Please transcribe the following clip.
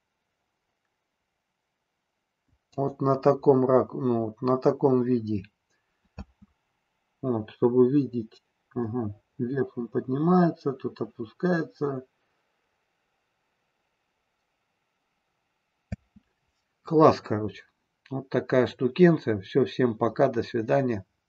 Вот на таком на таком виде. Вот, чтобы видеть. Ага. Вверх он поднимается, тут опускается. Класс, короче. Вот такая штукенция. Все, всем пока, до свидания.